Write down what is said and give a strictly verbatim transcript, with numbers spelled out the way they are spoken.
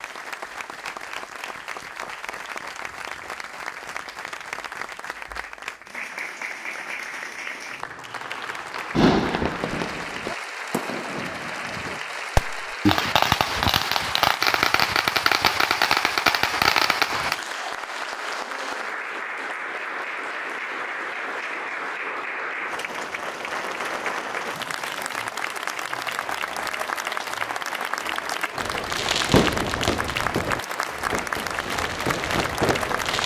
(no speech)